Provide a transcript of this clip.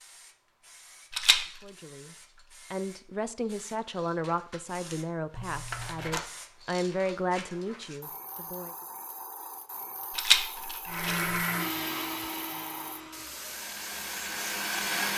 cordially, and resting his satchel on a rock beside the narrow path, added, "I am very glad to meet you." The boy...